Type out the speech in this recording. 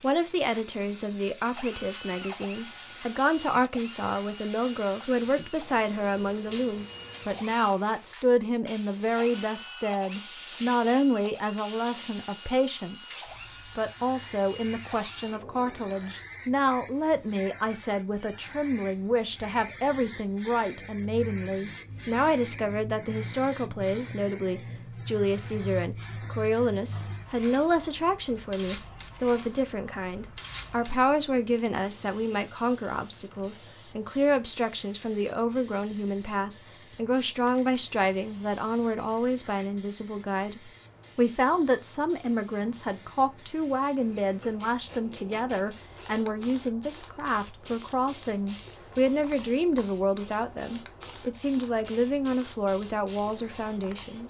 One of the editors of the Operatives magazine had gone to Arkansas with a mill girl who had worked beside her among the loom. But now that stood him in the very best stead, not only as a lesson of patience, but also in the question of cartilage. "Now let me," I said, with a trembling wish to have everything right and maidenly. Now I discovered that the historical plays, notably Julius Caesar and Coriolanus, had no less attraction for me, though of a different kind. Our powers were given us that we might conquer obstacles and clear obstructions from the overgrown human path, and grow strong by striving, led onward always by an invisible guide. We found that some immigrants had caulked 2 wagon beds and lashed them together, and were using this craft for crossing. We had never dreamed of a world without them. It seemed like living on a floor without walls or foundations.